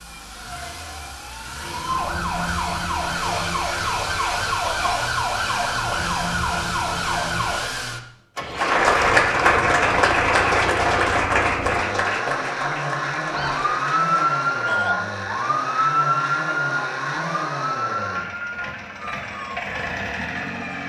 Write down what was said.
(no speech)